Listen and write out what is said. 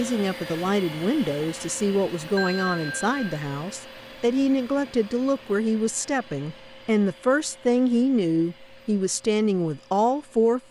gazing up at the lighted windows to see what was going on inside the house, that he neglected to look where he was stepping, and the first thing he knew, he was standing with all 4